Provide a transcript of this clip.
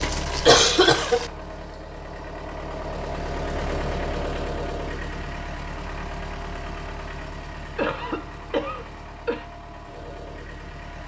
(no speech)